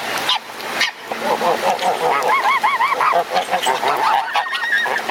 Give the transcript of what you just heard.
(no speech)